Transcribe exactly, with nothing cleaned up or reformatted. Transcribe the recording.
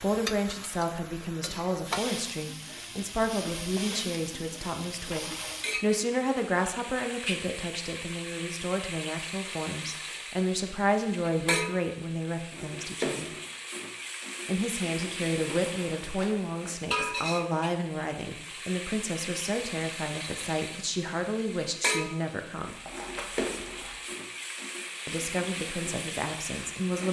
Boulder Branch itself had become as tall as a forest tree, and sparkled with ruby cherries to its topmost twig. No sooner had the grasshopper and the cricket touched it than they were restored to their natural forms, and their surprise and joy were great when they recognized each other. In his hand he carried a whip made of twenty long snakes, all alive and writhing, and the princess was so terrified at the sight that she heartily wished she had never come. I discovered the princess's absence, and was